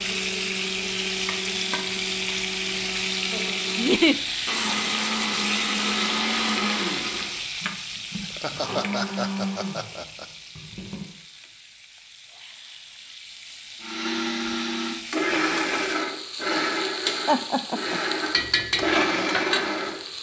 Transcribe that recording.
(no speech)